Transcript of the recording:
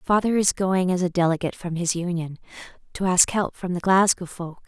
Father is going as a delegate from his union to ask help from the Glasgow folk.